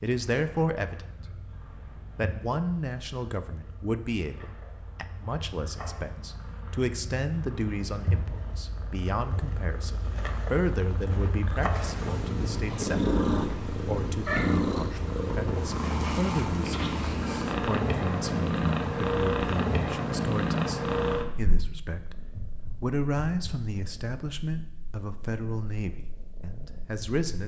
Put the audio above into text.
It is therefore evident that one national government would be able, at much less expense, to extend the duties on imports, beyond comparison, further than would be practicable to the states separately, or to any partial confederacy. For the reason, or inference may be, that the European nations towards us, in this respect, would arise from the establishment of a federal navy, and has risen